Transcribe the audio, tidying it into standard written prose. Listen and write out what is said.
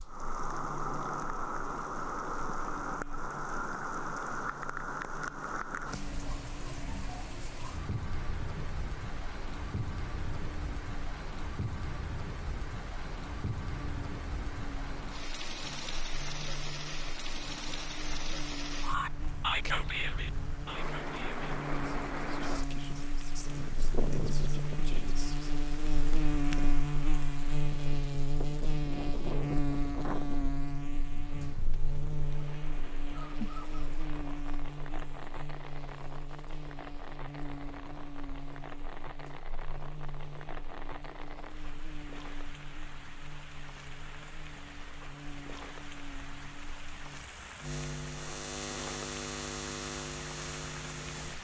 (no speech)